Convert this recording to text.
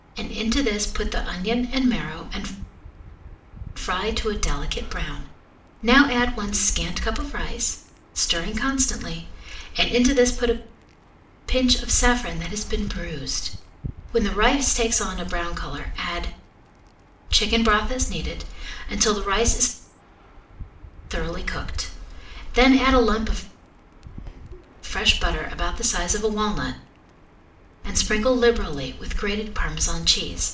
And into this put the onion and marrow and fry to a delicate brown. Now add 1 scant cup of rice, stirring constantly, and into this put a pinch of saffron that has been bruised. When the rice takes on a brown color, add chicken broth as needed until the rice is thoroughly cooked. Then add a lump of fresh butter about the size of a walnut and sprinkle liberally with grated Parmesan cheese.